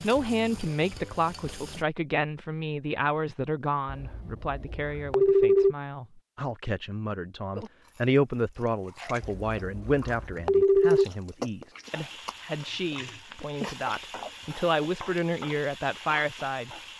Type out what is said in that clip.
"No hand can make the clock which will strike again for me the hours that are gone," replied the carrier with a faint smile. "I'll catch him," muttered Tom, and he opened the throttle a trifle wider and went after Andy, passing him with ease. Had she, pointing to Dot, until I whispered in her ear at that fireside,